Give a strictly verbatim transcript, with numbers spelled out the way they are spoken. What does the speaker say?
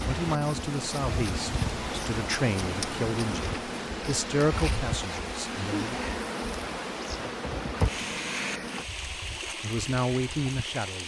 Twenty miles to the southeast stood a train with a killed engine, hysterical passengers in the lead. It was now waiting in the shadows